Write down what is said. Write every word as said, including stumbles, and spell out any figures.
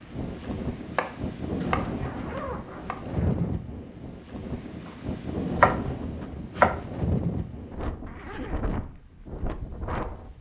(no speech)